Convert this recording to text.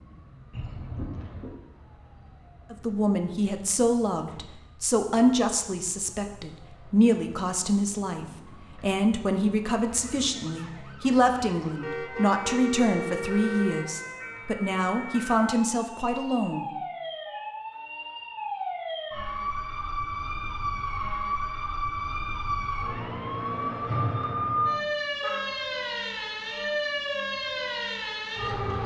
Of the woman he had so loved, so unjustly suspected, nearly cost him his life, and when he recovered sufficiently, he left England, not to return for 3 years. But now he found himself quite alone.